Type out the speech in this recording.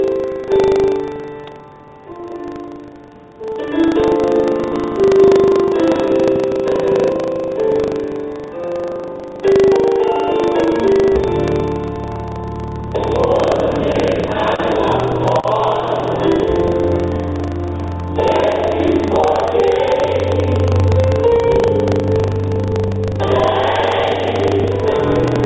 (no speech)